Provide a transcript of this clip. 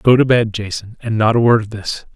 Go to bed, Jason, and not a word of this.